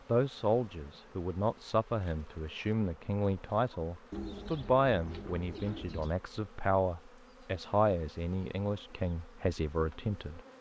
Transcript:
Those soldiers who would not suffer him to assume the kingly title stood by him when he ventured on acts of power as high as any English king has ever attempted.